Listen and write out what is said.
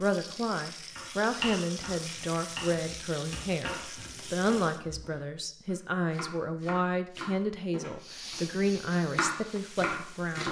Brother Clive, Ralph Hammond had dark red curling hair, but unlike his brothers, his eyes were a wide, candid hazel, the green iris thickly flecked with brown